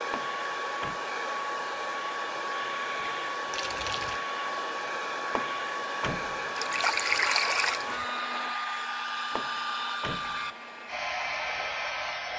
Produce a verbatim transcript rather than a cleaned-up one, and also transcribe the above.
(no speech)